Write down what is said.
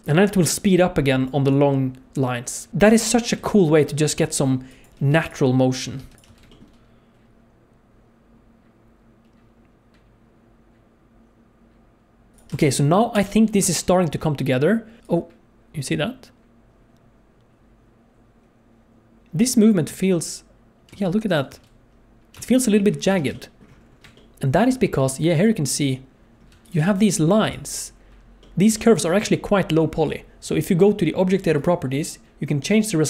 And then it will speed up again on the long lines. That is such a cool way to just get some natural motion. Okay, so now I think this is starting to come together. Oh, you see that? This movement feels... Yeah, look at that. It feels a little bit jagged. And that is because, yeah, here you can see, you have these lines. These curves are actually quite low poly. So if you go to the object data properties, you can change the